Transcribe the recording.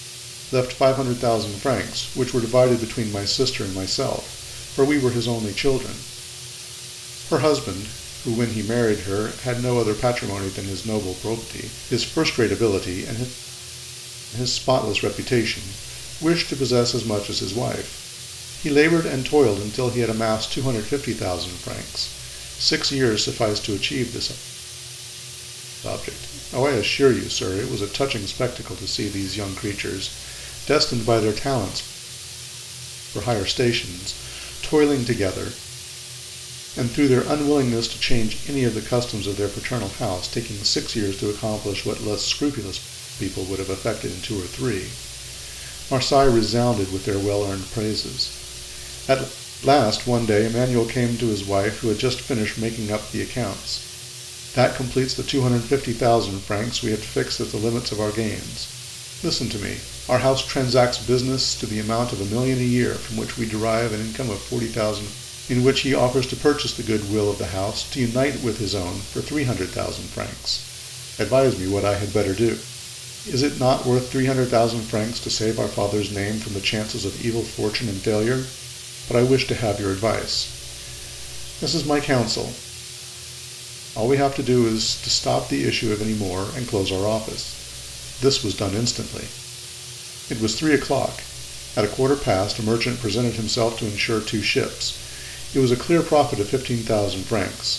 left 500,000 francs, which were divided between my sister and myself, for we were his only children. Her husband, who when he married her had no other patrimony than his noble probity, his first-rate ability, and his spotless reputation, wished to possess as much as his wife. He labored and toiled until he had amassed 250,000 francs. 6 years sufficed to achieve this object. Oh, I assure you, sir, it was a touching spectacle to see these young creatures, destined by their talents for higher stations, toiling together, and through their unwillingness to change any of the customs of their paternal house, taking 6 years to accomplish what less scrupulous people would have effected in 2 or 3. Marseille resounded with their well-earned praises. At last, one day, Emmanuel came to his wife, who had just finished making up the accounts. That completes the 250,000 francs we had fixed as the limits of our gains. Listen to me. Our house transacts business to the amount of $1 million a year, from which we derive an income of 40,000, in which he offers to purchase the goodwill of the house to unite with his own for 300,000 francs. Advise me what I had better do. Is it not worth 300,000 francs to save our father's name from the chances of evil fortune and failure? But I wish to have your advice. This is my counsel. All we have to do is to stop the issue of any more and close our office. This was done instantly. It was 3 o'clock. At 1:15, a merchant presented himself to insure 2 ships. It was a clear profit of 15,000 francs.